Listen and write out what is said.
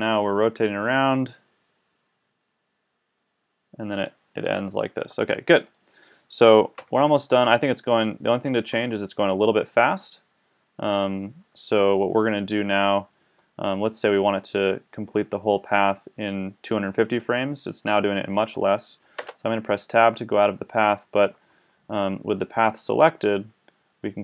Now we're rotating around, and then it ends like this. Okay, good. So we're almost done. I think it's going, the only thing to change is it's going a little bit fast. So what we're going to do now, let's say we want it to complete the whole path in 250 frames. It's now doing it in much less. So I'm going to press Tab to go out of the path, but with the path selected,